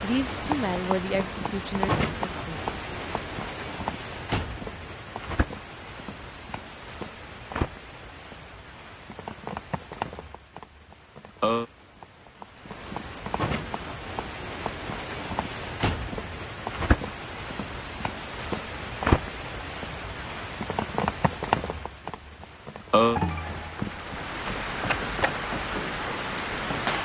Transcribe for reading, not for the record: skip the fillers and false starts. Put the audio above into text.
These two men were the executioner's assistants. Oh. Oh.